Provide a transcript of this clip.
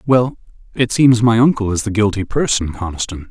Well, it seems my uncle is the guilty person, Coniston.